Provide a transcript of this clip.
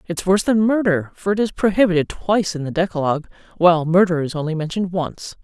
It's worse than murder, for it is prohibited twice in the Decalogue, while murder is only mentioned once.